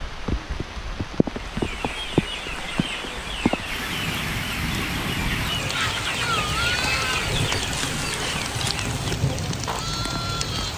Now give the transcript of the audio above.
(no speech)